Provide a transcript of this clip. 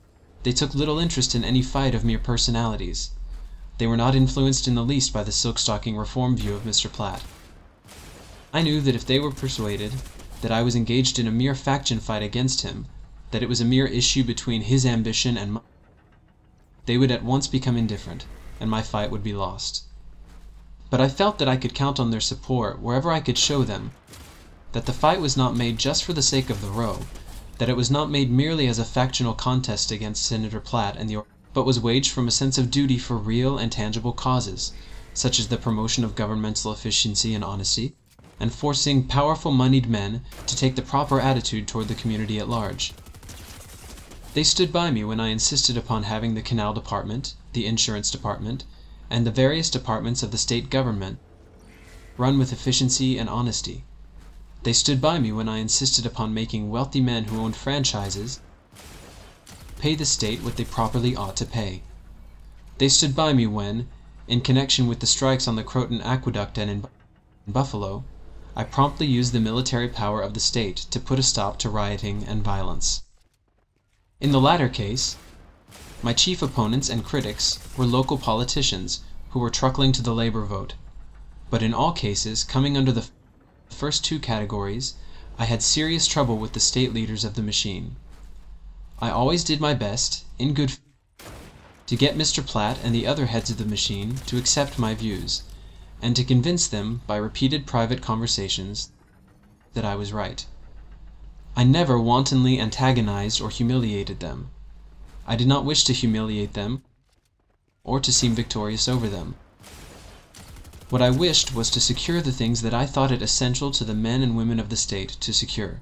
They took little interest in any fight of mere personalities. They were not influenced in the least by the silk stocking reform view of Mr. Platt. I knew that if they were persuaded that I was engaged in a mere faction fight against him, that it was a mere issue between his ambition and mine, they would at once become indifferent, and my fight would be lost. But I felt that I could count on their support wherever I could show them that the fight was not made just for the sake of the row, that it was not made merely as a factional contest against Senator Platt and but was waged from a sense of duty for real and tangible causes, such as the promotion of governmental efficiency and honesty, and forcing powerful moneyed men to take the proper attitude toward the community at large. They stood by me when I insisted upon having the Canal Department, the Insurance Department, and the various departments of the state government run with efficiency and honesty. They stood by me when I insisted upon making wealthy men who owned franchises pay the state what they properly ought to pay. They stood by me when, in connection with the strikes on the Croton Aqueduct and in Buffalo, I promptly used the military power of the state to put a stop to rioting and violence. In the latter case, my chief opponents and critics were local politicians who were truckling to the labor vote, but in all cases, coming under the first two categories, I had serious trouble with the state leaders of the machine. I always did my best, in good faith, to get Mr. Platt and the other heads of the machine to accept my views, and to convince them by repeated private conversations that I was right. I never wantonly antagonized or humiliated them. I did not wish to humiliate them or to seem victorious over them. What I wished was to secure the things that I thought it essential to the men and women of the state to secure.